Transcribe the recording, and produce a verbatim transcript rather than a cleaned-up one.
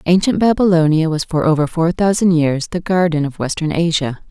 Ancient Babylonia was for over four thousand years the garden of Western Asia.